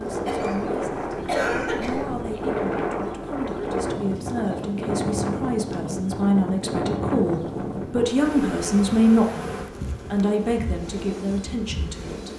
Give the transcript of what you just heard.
Nor are they ignorant what conduct is to be observed in case we surprise persons by an unexpected call. But young persons may not know, and I beg them to give their attention to it.